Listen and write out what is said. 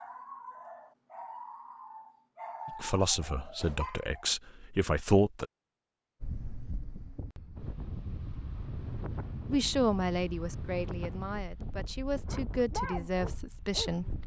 "Philosopher," said Dr. X, "if I thought that—" To be sure, my lady was greatly admired, but she was too good to deserve suspicion.